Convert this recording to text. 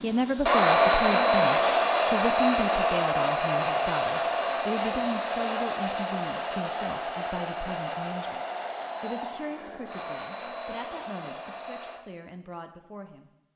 He had never before supposed that, could the thing be prevailed on him of God, it would be done with so little inconvenience to himself as by the present arrangement. It was a curious crooked way, but at that moment it stretched clear and broad before him.